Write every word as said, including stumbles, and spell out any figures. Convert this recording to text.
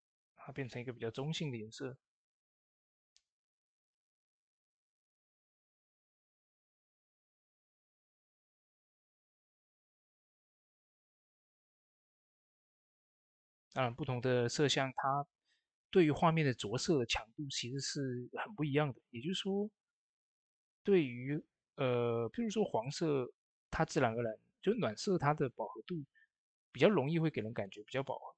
它变成一个比较中性的颜色。当然，不同的色相它对于画面的着色的强度其实是很不一样的。也就是说，对于呃，譬如说黄色，它自然而然就暖色，它的饱和度比较容易会给人感觉比较饱和。